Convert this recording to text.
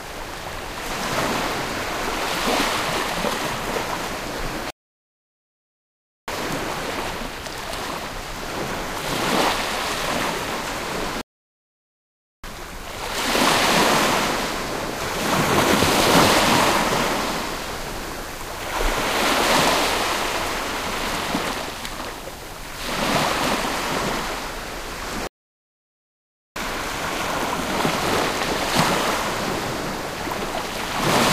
(no speech)